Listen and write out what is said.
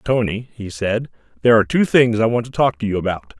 "Tony," he said, "there are two things I want to talk to you about.